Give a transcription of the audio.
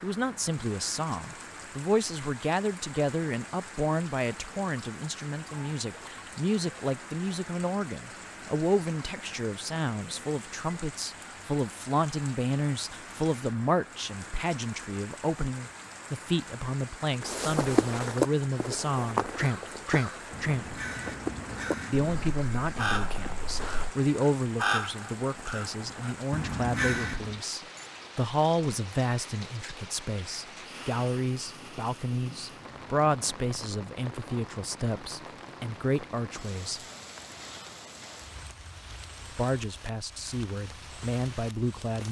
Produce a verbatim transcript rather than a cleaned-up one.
It was not simply a song. The voices were gathered together and upborne by a torrent of instrumental music, music like the music of an organ, a woven texture of sounds, full of trumpets, full of flaunting banners, full of the march and pageantry of opening. The feet upon the planks thundered now to the rhythm of the song. Tramp, tramp, tramp. The only people not in blue canvas were the overlookers of the workplaces and the orange-clad labor police. The hall was a vast and intricate space. Galleries, balconies, broad spaces of amphitheatral steps, and great archways. Barges passed seaward, manned by blue-clad